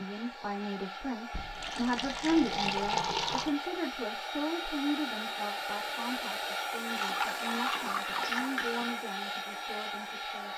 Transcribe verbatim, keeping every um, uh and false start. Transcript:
Indian by a native prince, who had returned to India, were considered to have so polluted themselves by contact with strangers that they must have been born again to be restored into purity.